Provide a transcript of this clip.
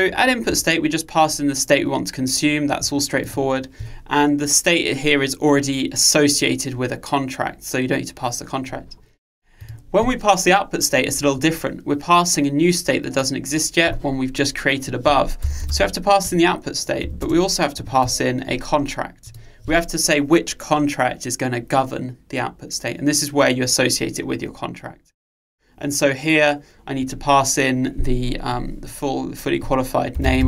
at input state, we just pass in the state we want to consume. That's all straightforward. And the state here is already associated with a contract, so you don't need to pass the contract. When we pass the output state, it's a little different. We're passing a new state that doesn't exist yet, one we've just created above. So we have to pass in the output state, but we also have to pass in a contract. We have to say which contract is going to govern the output state, and this is where you associate it with your contract. And so here I need to pass in the fully qualified name